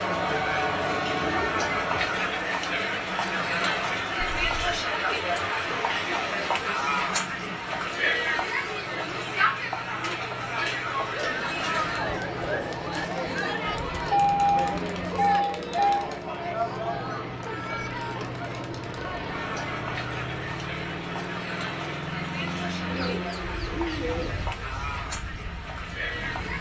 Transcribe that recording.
(no speech)